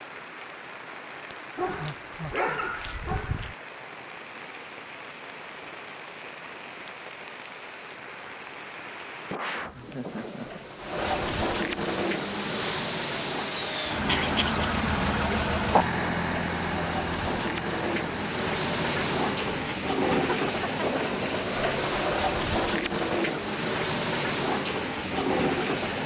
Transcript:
(no speech)